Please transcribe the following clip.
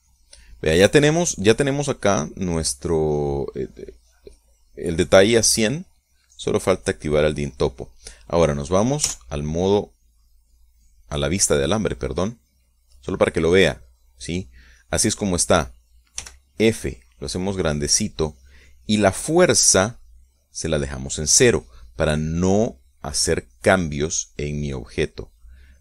Vea, ya tenemos acá nuestro el detalle a 100. Solo falta activar el DIN topo. Ahora nos vamos al modo, a la vista de alambre, perdón. Solo para que lo vea, ¿sí? Así es como está. F, lo hacemos grandecito. Y la fuerza se la dejamos en 0 para no hacer cambios en mi objeto.